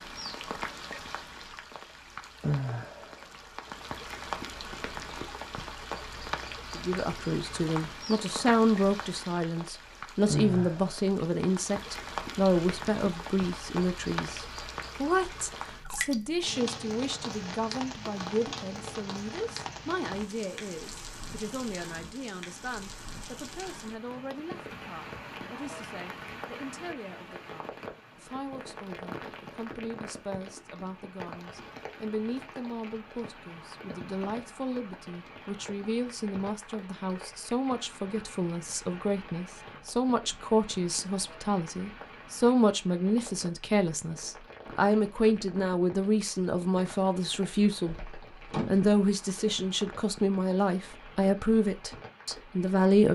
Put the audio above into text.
Give utterance to them. Not a sound broke the silence, not even the buzzing of an insect, nor a whisper of breeze in the trees. What? Seditious to wish to be governed by good heads of leaders? My idea is, it is only an idea, understand, that the person had already left the car, that is to say, the interior of the car. Fireworks over, the company dispersed about the gardens, and beneath the marble porticos, with the delightful liberty which reveals in the master of the house so much forgetfulness of greatness, so much courteous hospitality, so much magnificent carelessness. I am acquainted now with the reason of my father's refusal, and though his decision should cost me my life, I approve it. In the valley of